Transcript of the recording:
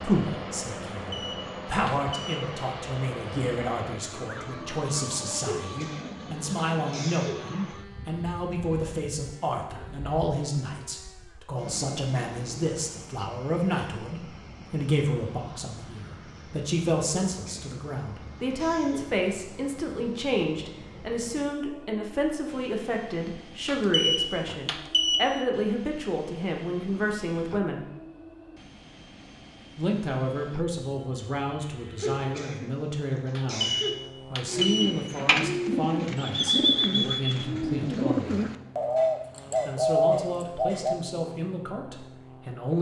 Thou art ill taught to remain a year at Arthur's court with choice of society, and smile on no one, and now before the face of Arthur and all his knights, to call such a man as this the flower of knighthood, and he gave her a box on the ear, that she fell senseless to the ground. The Italian's face instantly changed and assumed an offensively affected, sugary expression, evidently habitual to him when conversing with women. At length, however, Percival was roused to a desire of military renown by seeing in the forest 5 knights who were in complete armor. And Sir Launcelot placed himself in the cart, and only